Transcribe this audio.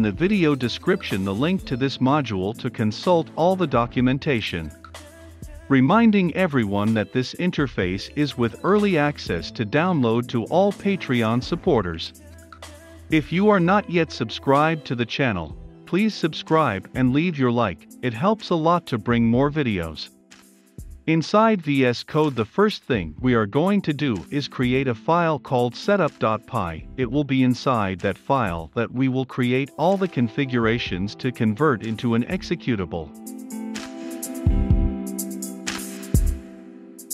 in the video description the link to this module to consult all the documentation. Reminding everyone that this interface is with early access to download to all Patreon supporters. If you are not yet subscribed to the channel, please subscribe and leave your like, it helps a lot to bring more videos. Inside VS Code, the first thing we are going to do is create a file called setup.py. It will be inside that file that we will create all the configurations to convert into an executable.